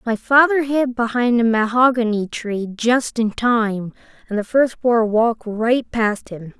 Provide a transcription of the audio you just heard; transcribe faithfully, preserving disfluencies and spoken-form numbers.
My father hid behind a mahogany tree just in time, and the first boar walked right past him.